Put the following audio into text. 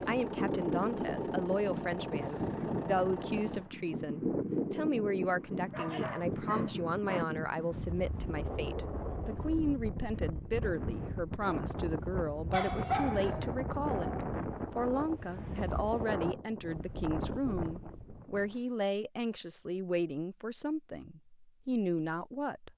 I am Captain Dantès, a loyal Frenchman, thou accused of treason. Tell me where you are conducting me, and I promise you on my honor I will submit to my fate." The queen repented bitterly her promise to the girl, but it was too late to recall it, for Lanka had already entered the king's room, where he lay anxiously waiting for something, he knew not what.